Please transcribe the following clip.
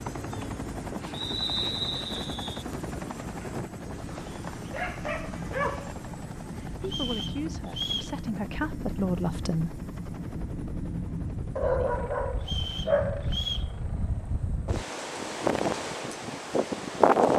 People will accuse her of setting her cap at Lord Lufton.